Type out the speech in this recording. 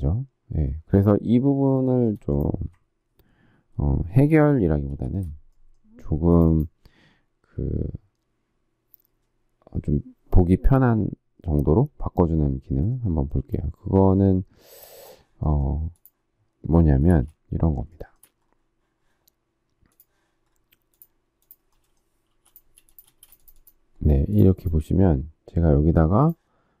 네, 그래서 이 부분을 좀 해결이라기보다는 조금 좀 보기 편한 정도로 바꿔주는 기능 한번 볼게요. 그거는 뭐냐면 이런 겁니다. 네, 이렇게 보시면 제가 여기다가